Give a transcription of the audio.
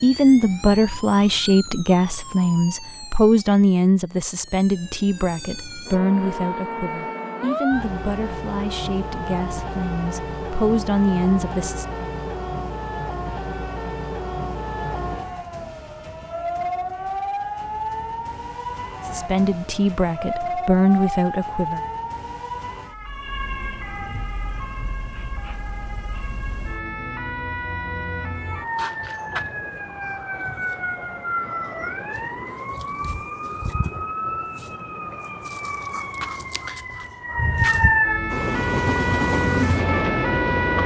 Even the butterfly-shaped gas flames posed on the ends of the suspended T-bracket burned without a quiver. Even the butterfly-shaped gas flames posed on the ends of the suspended T-bracket burned without a quiver.